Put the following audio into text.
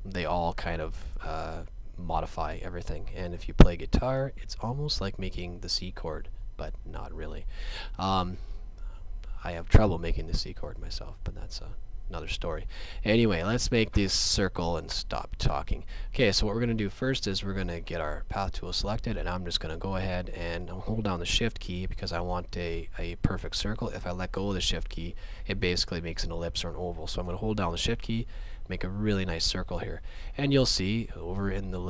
they all kind of modify everything. And if you play guitar, it's almost like making the C chord, but not really. I have trouble making the C chord myself, but that's another story. Anyway, let's make this circle and stop talking. Okay, so what we're going to do first is we're going to get our path tool selected, and I'm just going to go ahead and hold down the shift key because I want a perfect circle. If I let go of the shift key, it basically makes an ellipse or an oval. So I'm going to hold down the shift key, make a really nice circle here, and you'll see over in the